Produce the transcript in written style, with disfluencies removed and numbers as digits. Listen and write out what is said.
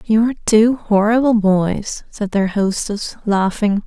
"You're two horrible boys," said their hostess, laughing.